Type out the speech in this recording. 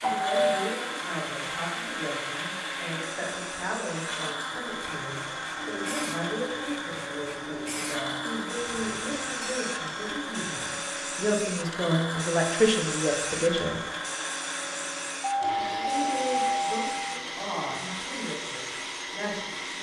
Yogi was going as an electrician in the expedition.